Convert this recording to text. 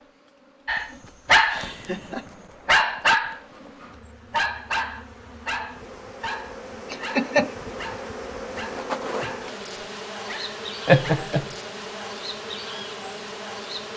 (no speech)